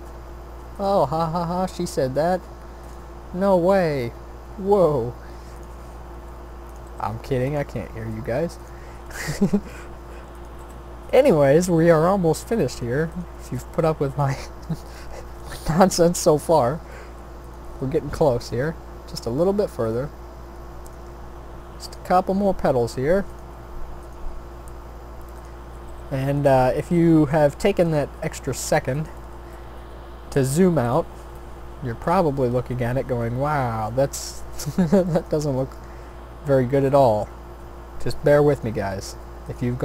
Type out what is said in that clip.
Oh, ha ha ha, she said that. No way. Whoa. I'm kidding, I can't hear you guys. Anyways, we are almost finished here. If you've put up with my nonsense so far, we're getting close here. Just a little bit further. Just a couple more pedals here. And if you have taken that extra second to zoom out, you're probably looking at it going, wow, that's that doesn't look very good at all. Just bear with me, guys. If you've